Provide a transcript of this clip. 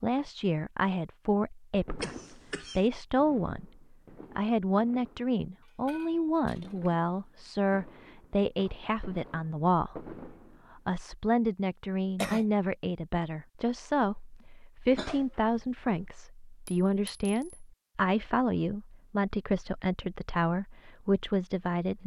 Last year I had 4 apricots. They stole one. I had 1 nectarine. Only 1. Well, sir, they ate half of it on the wall. A splendid nectarine. I never ate a better. Just so. 15,000 francs. Do you understand? I follow you. Monte Cristo entered the tower, which was divided